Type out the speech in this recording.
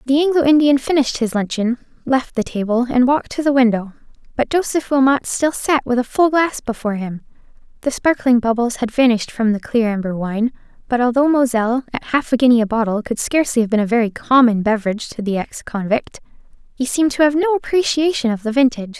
The Anglo-Indian finished his luncheon, left the table, and walked to the window, but Joseph Wilmot still sat with a full glass before him. The sparkling bubbles had vanished from the clear amber wine, but although Moselle, at half a guinea a bottle, could scarcely have been a very common beverage to the ex-convict, he seemed to have no appreciation of the vintage.